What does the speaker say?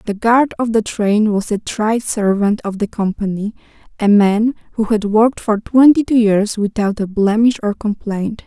The guard of the train was a tried servant of the company, a man who had worked for 22 years without a blemish or complaint.